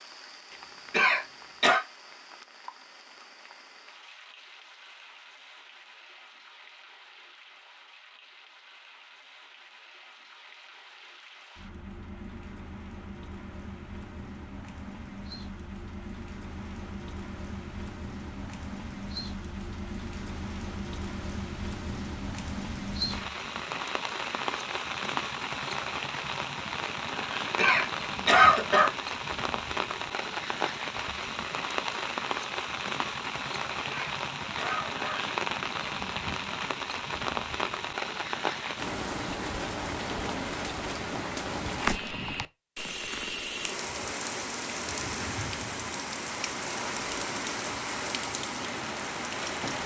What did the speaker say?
(no speech)